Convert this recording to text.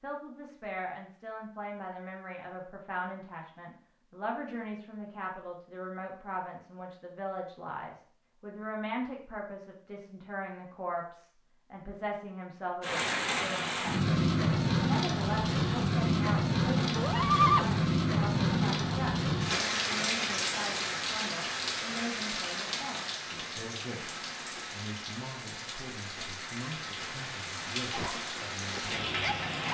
Filled with despair and still inflamed by the memory of a profound attachment, the lover journeys from the capital to the remote province in which the village lies, with the romantic purpose of disinterring the corpse and possessing himself of it. Nevertheless,